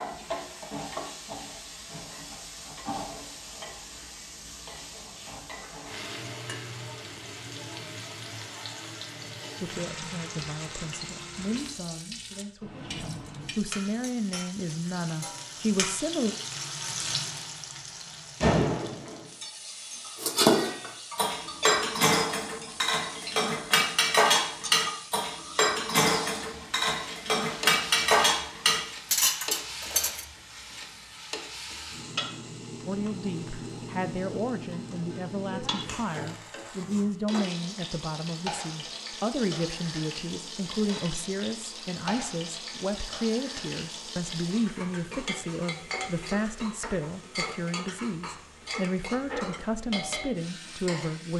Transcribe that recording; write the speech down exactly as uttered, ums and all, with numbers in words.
Which is the viral principle. Moon's son, that's what we're talking about, whose Sumerian name is Nana. He was similar. Primordial deep had their origin in the everlasting fire within his domain at the bottom of the sea. Other Egyptian deities, including Osiris and Isis, wept creative tears as belief in the efficacy of the fasting spittle for curing disease, and referred to the custom of spitting to avert